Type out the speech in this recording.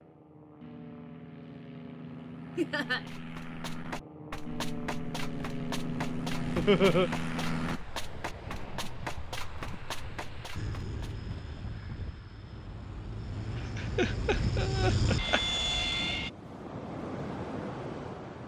(no speech)